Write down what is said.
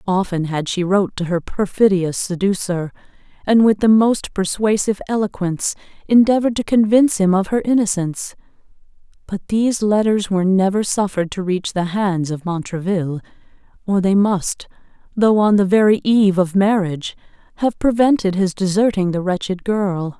Often had she wrote to her perfidious seducer, and with the most persuasive eloquence endeavored to convince him of her innocence. But these letters were never suffered to reach the hands of Montraville, or they must, though on the very eve of marriage, have prevented his deserting the wretched girl.